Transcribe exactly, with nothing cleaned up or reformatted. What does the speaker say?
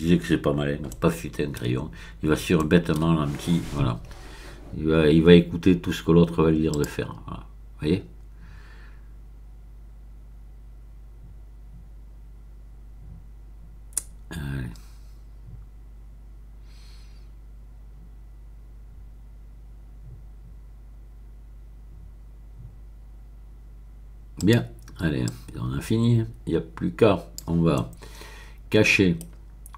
Je disais que c'est pas malin, pas fuiter un crayon. Il va suivre bêtement un petit, voilà. Il va, il va écouter tout ce que l'autre va lui dire de faire. Voilà. Vous voyez? Allez. Bien, allez, on a fini. Il n'y a plus qu'à. On va cacher